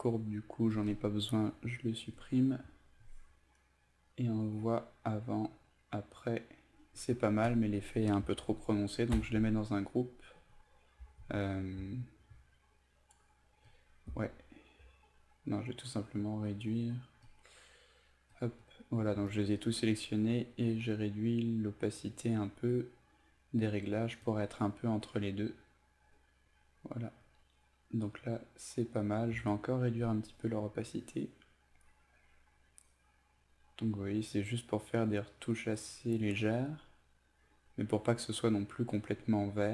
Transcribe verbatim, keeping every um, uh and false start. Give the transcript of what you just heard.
courbe, du coup j'en ai pas besoin, je le supprime. Et on voit avant, après, c'est pas mal, mais l'effet est un peu trop prononcé, donc je les mets dans un groupe. Euh... Ouais. Non, je vais tout simplement réduire. Hop, voilà, donc je les ai tous sélectionnés et j'ai réduit l'opacité un peu des réglages pour être un peu entre les deux. Voilà. Donc là, c'est pas mal. Je vais encore réduire un petit peu leur opacité. Donc vous voyez, c'est juste pour faire des retouches assez légères, mais pour pas que ce soit non plus complètement vert.